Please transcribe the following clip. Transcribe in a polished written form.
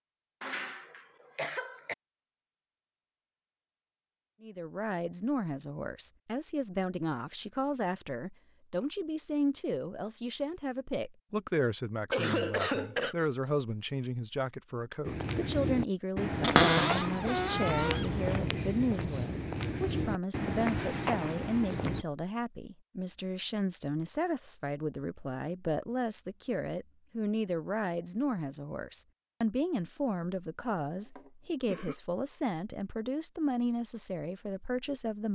Neither rides nor has a horse. As he is bounding off, she calls after, "Don't you be staying too, else you shan't have a pick." "Look there," said Maximilian, laughing. "There is her husband changing his jacket for a coat." The children eagerly crowded on their mother's chair to hear what the good news was, which promised to benefit Sally and make Matilda happy. Mr. Shenstone is satisfied with the reply, but less the curate, who neither rides nor has a horse. On being informed of the cause, he gave his full assent and produced the money necessary for the purchase of the